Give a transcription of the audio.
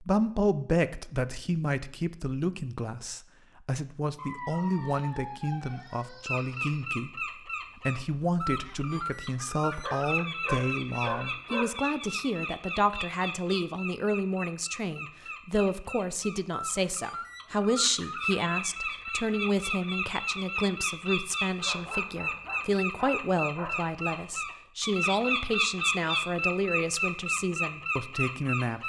Bumpo begged that he might keep the looking-glass, as it was the only one in the kingdom of Jolly Ginky, and he wanted to look at himself all day long. He was glad to hear that the doctor had to leave on the early morning's train, though of course he did not say so. "How is she?" he asked, turning with him and catching a glimpse of Ruth's vanishing figure. "Feeling quite well," replied Levis. "She is all impatience now for a delirious winter season." "Was taking a nap,"